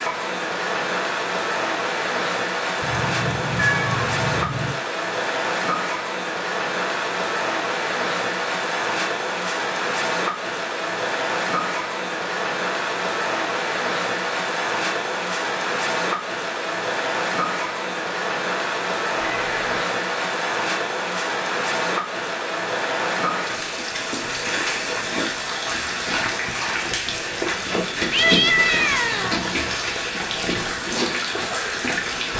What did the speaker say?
(no speech)